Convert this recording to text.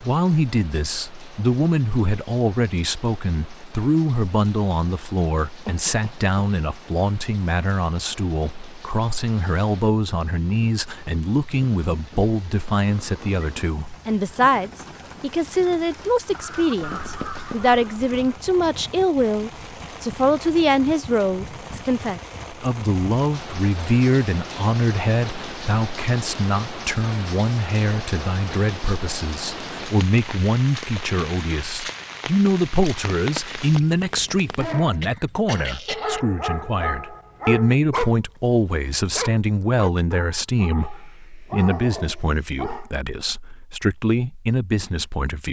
While he did this, the woman who had already spoken threw her bundle on the floor and sat down in a flaunting manner on a stool, crossing her elbows on her knees and looking with a bold defiance at the other two. And besides, he considered it most expedient, without exhibiting too much ill will, to follow to the end his role as confessor. Of the loved, revered, and honored head, thou canst not turn one hair to thy dread purposes, or make one feature odious. "You know the poulterer's in the next street but one, at the corner?" Scrooge inquired. He had made a point always of standing well in their esteem. In a business point of view, that is. Strictly in a business point of view.